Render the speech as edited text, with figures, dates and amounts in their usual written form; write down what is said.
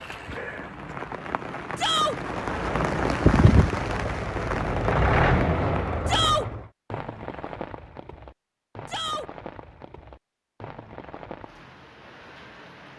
(no speech)